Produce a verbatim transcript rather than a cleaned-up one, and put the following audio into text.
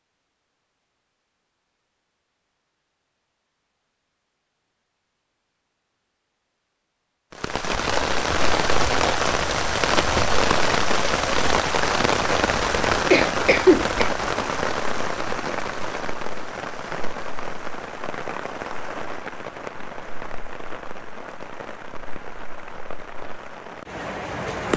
(no speech)